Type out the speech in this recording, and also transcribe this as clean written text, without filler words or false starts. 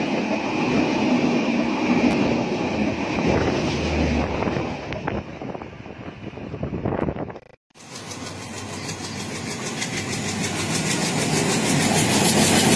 (no speech)